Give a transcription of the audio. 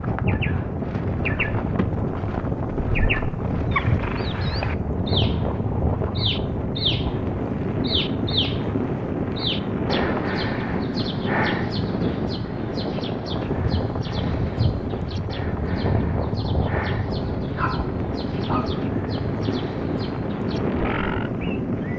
(no speech)